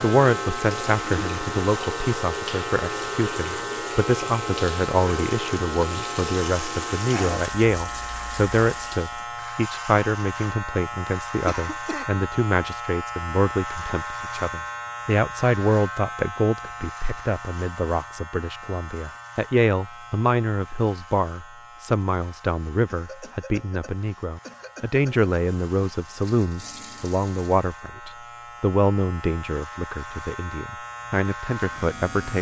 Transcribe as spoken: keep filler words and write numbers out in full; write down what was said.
The warrant was sent after him to the local peace officer for execution, but this officer had already issued a warrant for the arrest of the negro at Yale, so there it stood, each fighter making complaint against the other, and the two magistrates in lordly contempt of each other. The outside world thought that gold could be picked up amid the rocks of British Columbia. At Yale, a miner of Hill's Bar, some miles down the river, had beaten up a negro. A danger lay in the rows of saloons along the waterfront, the well-known danger of liquor to the Indian. Nine of Tenderfoot ever take